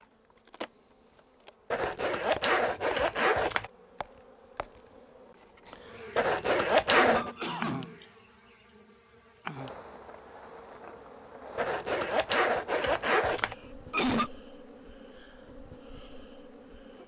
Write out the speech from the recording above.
(no speech)